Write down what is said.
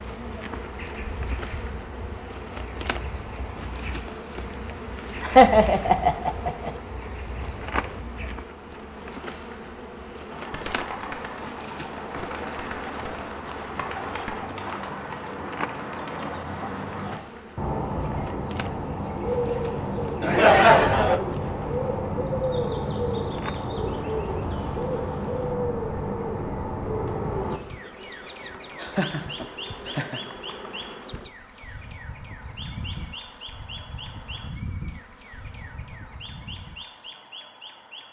(no speech)